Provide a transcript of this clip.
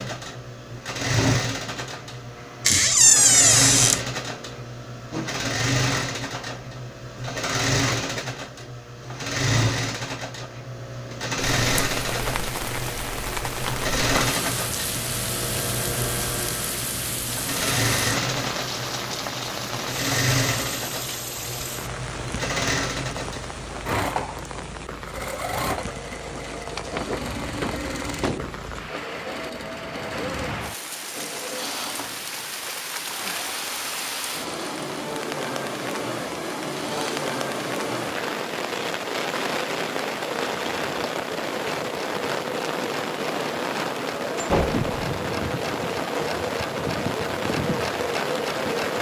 (no speech)